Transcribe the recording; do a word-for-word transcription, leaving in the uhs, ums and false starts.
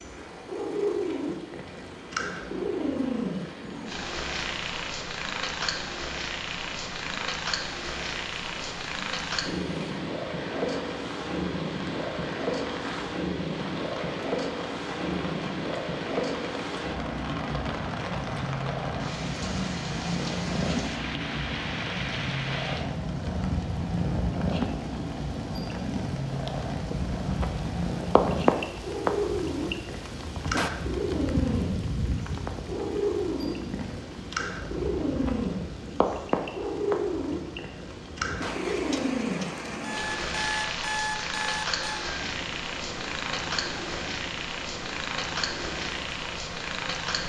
(no speech)